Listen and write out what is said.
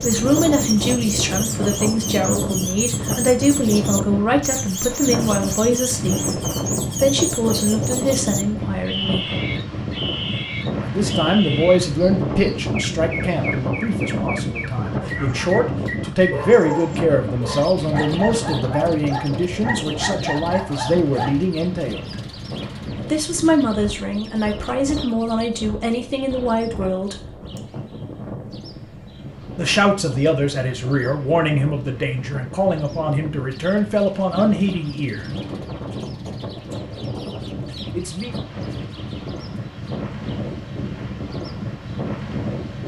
There's room enough in Julie's trunk for the things Gerald will need, and I do believe I'll go right up and put them in while the boy's asleep. Then she paused and looked at her son inquiringly. This time the boys had learned to pitch and strike camp in the briefest possible time. In short, to take very good care of themselves under most of the varying conditions which such a life as they were leading entailed. This was my mother's ring, and I prize it more than I do anything in the wide world. The shouts of the others at his rear, warning him of the danger and calling upon him to return, fell upon unheeding ear. It's me.